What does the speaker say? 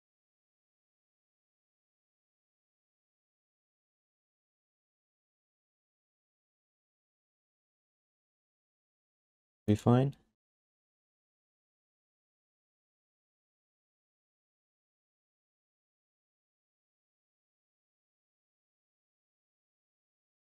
Be fine.